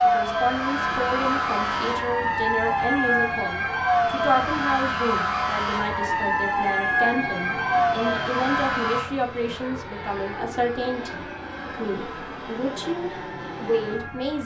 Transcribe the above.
Correspondents poured in from theater, dinner, and music hall to Torpenhow's room that they might discuss their plan of camping in the event of military operations becoming a certainty. Me, Gucci, Wade, Maisie,